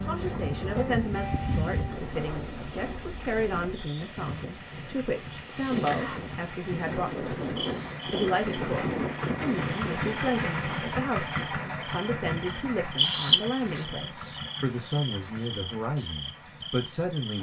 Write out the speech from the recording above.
Conversation ever since the message sort and fitting the subject was carried on between the Falcon, to which Sambo, after he had brought the delighted cook, and then Mrs. Blenkinsop, the housekeeper, condescended to listen on the landing place. For the sun was near the horizon, but suddenly